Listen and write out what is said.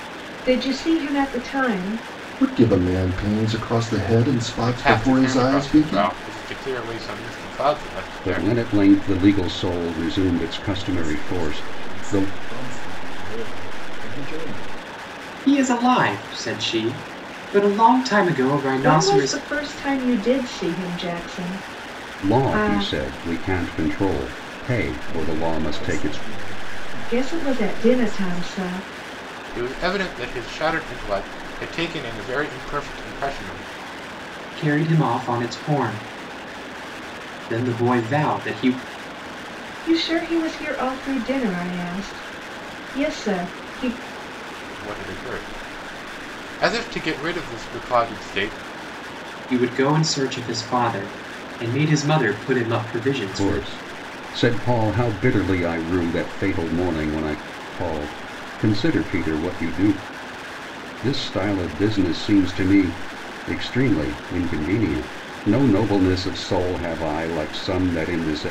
Did you see him at the time? Would give a man pains across the head and spots before his eyes, Vicky? No, you could clearly see the clouds there. But when at length the legal soul resumed its customary course, He is alive, said she. But a long time ago a rhinoceros... When was the first time you did see him, Jackson? Law, he said, we can't control. Pay, or the law must take its... Guess it was at dinner time, sir. It was evident that his shattered intellect had taken in a very imperfect impression of it. Carried him off on its horn. Then the boy vowed that he... You sure he was here all through dinner, I asked. Yes, sir. He... What had occurred? As if to get rid of this beclouded state, he would go in search of his father, and made his mother put him up provisions for it. Said Paul, how bitterly I rue that fatal morning when I called. Consider, Peter, what you do. This style of business seems to me extremely inconvenient. No nobleness of soul have I, like some that in this